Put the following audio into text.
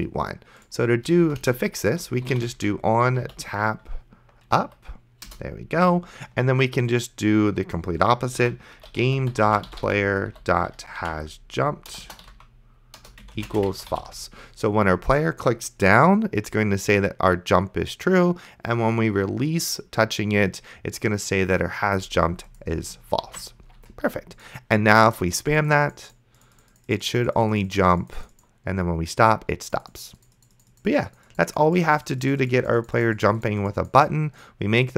1. So to fix this, we can just do on tap up. There we go. And then we can just do the complete opposite. Game.player.hasJumped equals false. So when our player clicks down, it's going to say that our jump is true. And when we release touching it, it's going to say that our has jumped is false. Perfect. And now if we spam that, it should only jump. And then when we stop, it stops. But yeah, that's all we have to do to get our player jumping with a button. We make